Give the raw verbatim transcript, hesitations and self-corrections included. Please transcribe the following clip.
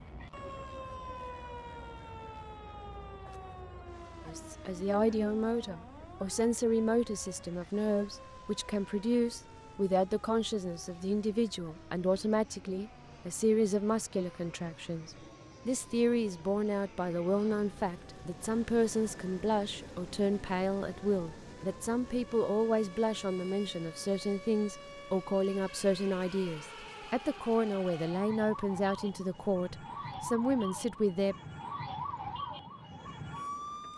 As, as the ideomotor or sensory motor system of nerves, which can produce, without the consciousness of the individual and automatically, a series of muscular contractions. This theory is borne out by the well-known fact that some persons can blush or turn pale at will, that some people always blush on the mention of certain things or calling up certain ideas. At the corner where the lane opens out into the court, some women sit with their